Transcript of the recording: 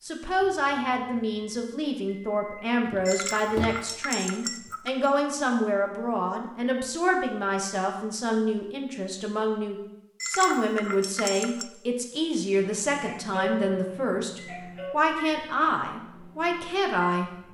Suppose I had the means of leaving Thorpe Ambrose by the next train and going somewhere abroad and absorbing myself in some new interest among new... Some women would say, it's easier the second time than the first. Why can't I? Why can't I?